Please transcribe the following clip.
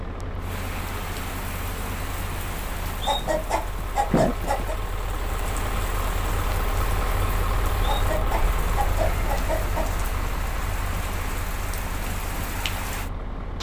(no speech)